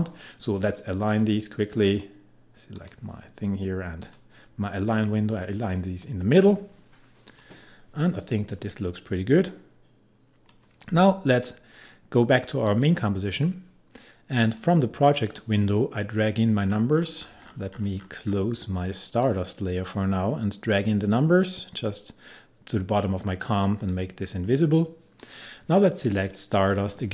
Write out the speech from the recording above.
So let's align these quickly. Select my thing here and my align window. I align these in the middle. And I think that this looks pretty good. Now let's go back to our main composition. And from the project window, I drag in my numbers. Let me close my Stardust layer for now and drag in the numbers just to the bottom of my comp and make this invisible. Now let's select Stardust again.